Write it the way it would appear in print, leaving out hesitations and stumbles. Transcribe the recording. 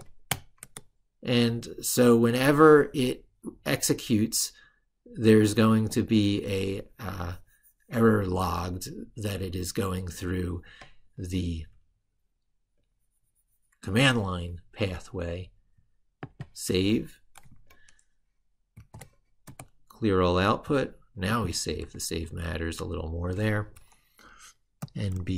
And so whenever it executes, there's going to be a error logged that it is going through the command line pathway. Save, clear all output. Now we save. The save matters a little more there. NB